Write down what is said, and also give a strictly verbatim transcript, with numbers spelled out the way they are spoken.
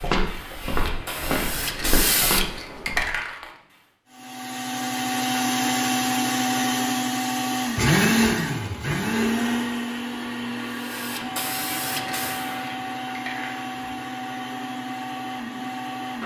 (no speech)